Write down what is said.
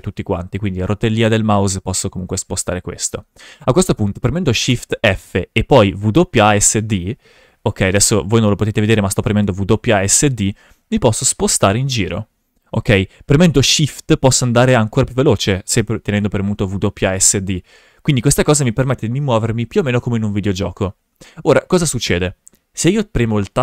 tutti quanti, quindi a rotellina del mouse posso comunque spostare questo. A questo punto, premendo Shift F e poi WASD, ok, adesso voi non lo potete vedere ma sto premendo WASD, mi posso spostare in giro. Ok, premendo Shift posso andare ancora più veloce, sempre tenendo premuto WASD. Quindi questa cosa mi permette di muovermi più o meno come in un videogioco. Ora, cosa succede? Se io premo il